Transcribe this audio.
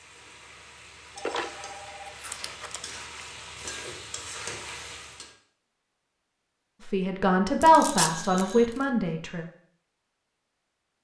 Sophie had gone to Belfast on a Whit Monday trip.